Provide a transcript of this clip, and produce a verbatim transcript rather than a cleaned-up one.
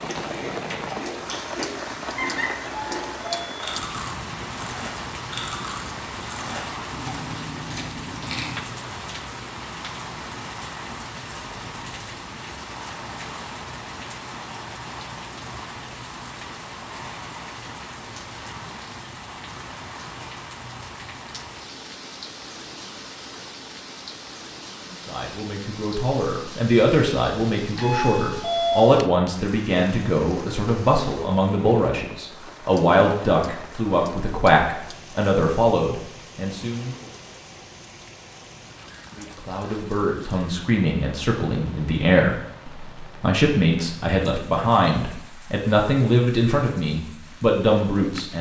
Will make you grow taller, and the other side will make you grow shorter. All at once there began to go a sort of bustle among the bulrushes. A wild duck flew up with a quack, another followed, and soon a great cloud of birds hung screaming and circling in the air. My shipmates I had left behind, and nothing lived in front of me but dumb brutes